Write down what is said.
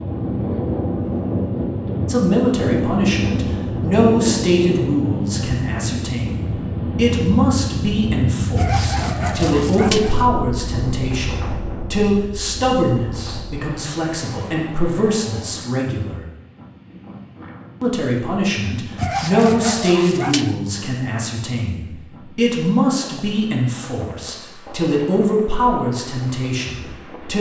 It's a military punishment no stated rules can ascertain. It must be enforced till it overpowers temptation, till stubbornness becomes flexible and perverseness regular. Military punishment no stated rules can ascertain. It must be enforced till it overpowers temptation,